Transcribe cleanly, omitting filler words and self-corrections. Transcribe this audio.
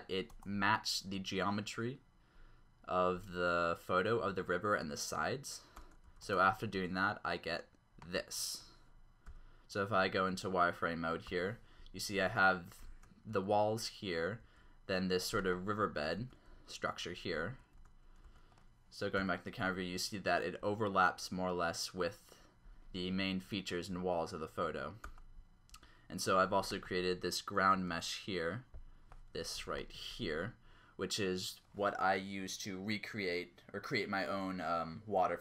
it matched the geometry of the photo of the river and the sides. So after doing that, I get this. So if I go into wireframe mode here, you see I have the walls here, then this sort of riverbed structure here. So going back to the camera view, you see that it overlaps more or less with the main features and walls of the photo. And so I've also created this ground mesh here, this right here, which is what I use to recreate or create my own water